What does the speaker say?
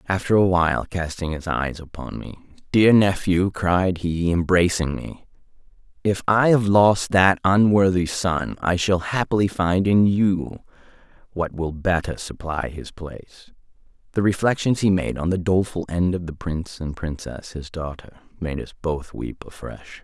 After a while, casting his eyes upon me, "Dear nephew," cried he, embracing me, "if I have lost that unworthy son, I shall happily find in you what will better supply his place." The reflections he made on the doleful end of the prince and princess, his daughter, made us both weep afresh.